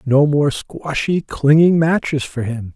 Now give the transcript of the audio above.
No more squashy, clinging mattress for him.